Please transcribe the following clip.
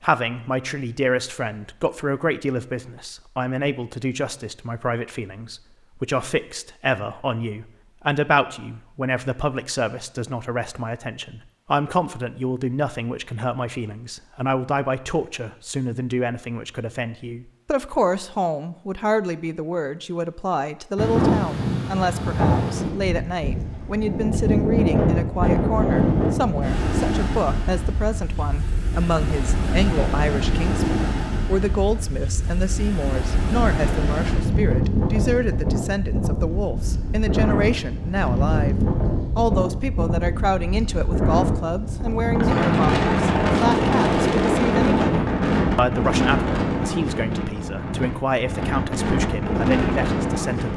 Having, my truly dearest friend, got through a great deal of business, I am enabled to do justice to my private feelings, which are fixed, ever, on you, and about you, whenever the public service does not arrest my attention. I am confident you will do nothing which can hurt my feelings, and I will die by torture sooner than do anything which could offend you. But of course, home would hardly be the word you would apply to the little town, unless perhaps, late at night, when you'd been sitting reading in a quiet corner, somewhere, such a book as the present one, among his Anglo-Irish kingsmen, were the Goldsmiths and the Seymours, nor has the martial spirit deserted the descendants of the Wolfes in the generation now alive. All those people that are crowding into it with golf clubs and wearing knickerbockers and flat hats to deceive anybody. The Russian admiral, as he was going to Pisa, to inquire if the Countess Pushkin had any letters to send to